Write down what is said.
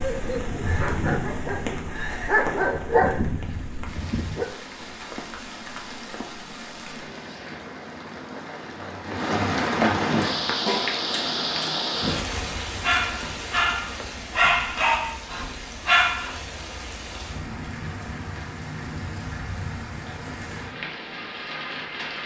(no speech)